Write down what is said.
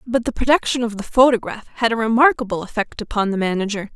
But the production of the photograph had a remarkable effect upon the manager.